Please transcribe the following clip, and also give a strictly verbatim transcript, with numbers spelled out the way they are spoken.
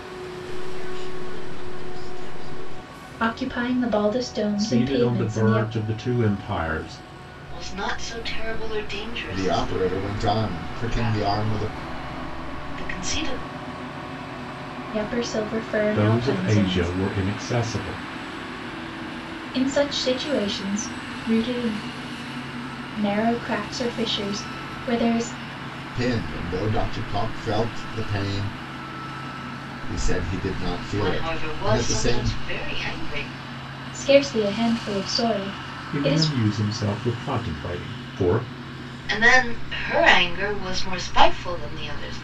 Occupying the baldest domes and pavements on the verge of the two empires. Was not so terrible or dangerous. The operator went on, pricking the arm with a... The conceit of... The upper silver fir Those of Asia were inaccessible. In such situations, rooted in narrow cracks or fissures, where there is... Pin, and though Doctor Clock felt the pain, he said he did not feel it. And at the same... very angry. Scarcely a handful of soil. He would amuse himself with contemplating, for... And then her anger was more spiteful than the others.